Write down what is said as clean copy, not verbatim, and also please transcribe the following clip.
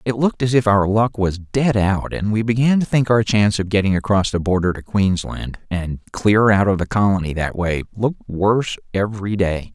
It looked as if our luck was dead out, and we began to think our chance of getting across the border to Queensland and clear out of the colony that way looked worse every day.